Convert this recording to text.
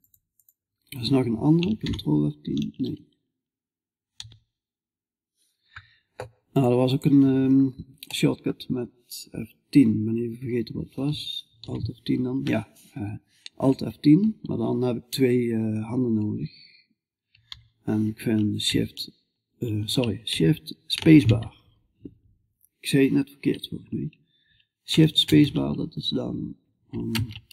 Er is nog een andere, Ctrl F10, nee. Nou, er was ook een shortcut met F10, ik ben even vergeten wat het was. Alt F10 dan, ja, Alt F10, maar dan heb ik 2 handen nodig. En ik vind Shift Spacebar. Ik zei het net verkeerd volgens mij. Shift Spacebar, dat is dan